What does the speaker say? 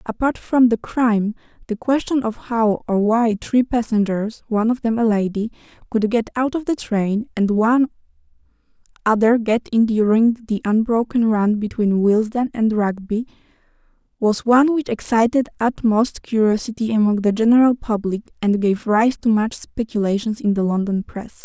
Apart from the crime, the question of how or why 3 passengers, one of them a lady, could get out of the train and one other get in during the unbroken run between Willesden and Rugby was one which excited utmost curiosity among the general public and gave rise to much speculations in the London press.